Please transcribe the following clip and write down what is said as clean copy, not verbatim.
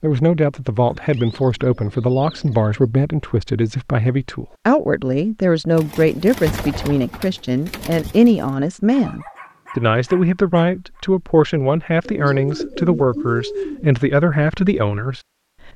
There was no doubt that the vault had been forced open, for the locks and bars were bent and twisted as if by heavy tool. Outwardly, there was no great difference between a Christian and any honest man. Denies that we have the right to apportion one half the earnings to the workers and the other half to the owners.